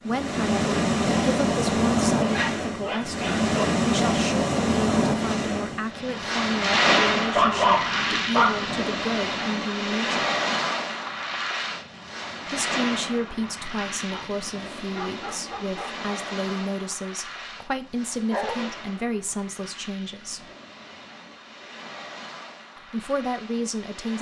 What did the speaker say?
When, however, we give up this one-sided ethical estimate, we shall surely be able to find a more accurate formula for the relationship of the evil to the good in human nature. This dream she repeats twice in the course of a few weeks, with, as the lady notices, quite insignificant and very senseless changes. And for that reason attains